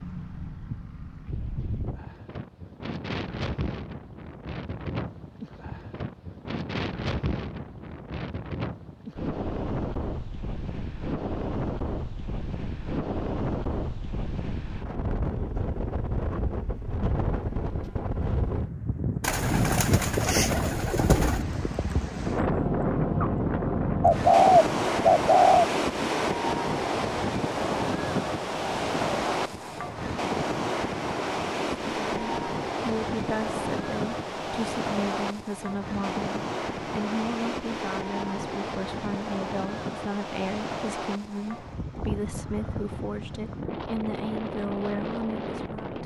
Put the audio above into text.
Cousin of Marvel, and he will not be God unless we first find Abel, son of Aaron, his kinsman, be the smith who forged it, and the anvil whereon it is wrought.